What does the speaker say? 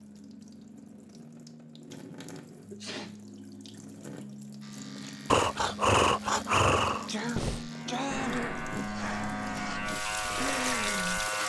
Jeff!